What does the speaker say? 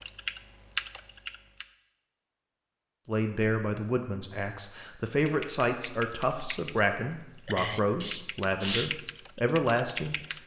laid bare by the woodman's axe, the favorite sites are tufts of bracken, rock rose, lavender, everlasting,